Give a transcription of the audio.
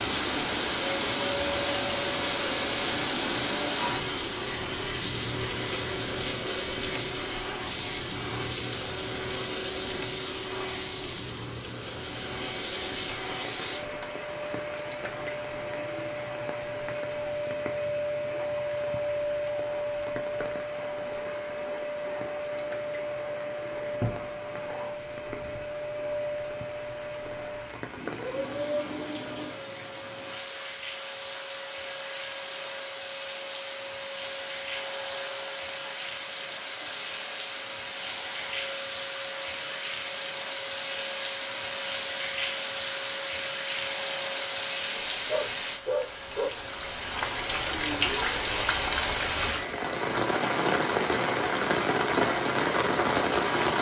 (no speech)